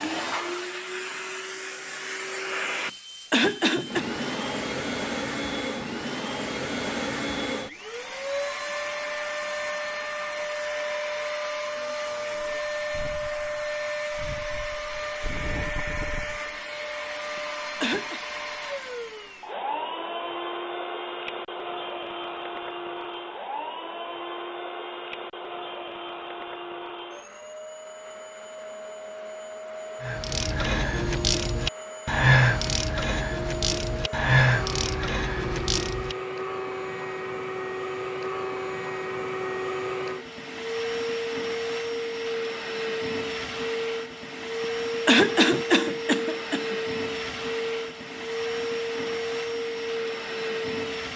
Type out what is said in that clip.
(no speech)